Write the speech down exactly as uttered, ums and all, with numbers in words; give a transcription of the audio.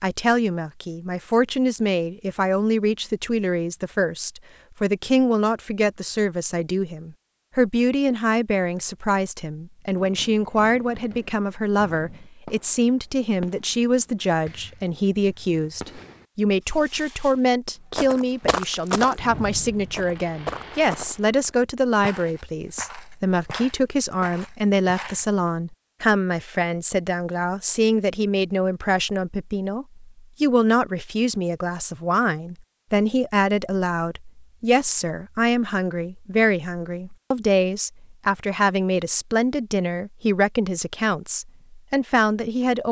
I tell you, Marquis, my fortune is made if I only reach the Tuileries the first, for the king will not forget the service I do him." Her beauty and high bearing surprised him, and when she inquired what had become of her lover, it seemed to him that she was the judge and he the accused. "You may torture, torment, kill me, but you shall not have my signature again." "Yes, let us go to the library, please." The Marquis took his arm, and they left the salon. "Come, my friend," said Danglars, seeing that he made no impression on Peppino, "you will not refuse me a glass of wine?" Then he added aloud, "Yes, sir, I am hungry, very hungry." Twelve days after having made a splendid dinner, he reckoned his accounts, and found that he had